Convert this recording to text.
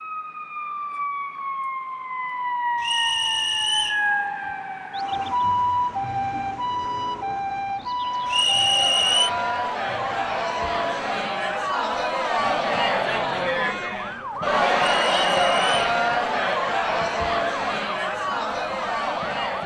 (no speech)